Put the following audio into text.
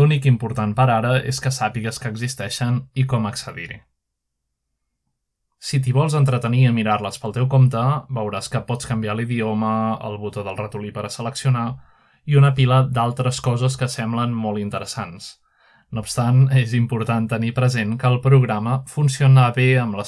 L'únic important per ara és que sàpigues que existeixen i com accedir-hi. Si t'hi vols entretenir a mirar-les pel teu compte, veuràs que pots canviar l'idioma, el botó del ratolí per a seleccionar i una pila d'altres coses que semblen molt interessants. No obstant, és important tenir present que el programa funciona bé amb les